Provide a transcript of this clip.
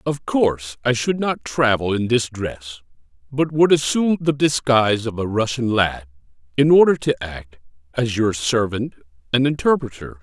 Of course, I should not travel in this dress, but would assume the disguise of a Russian lad in order to act as your servant and interpreter.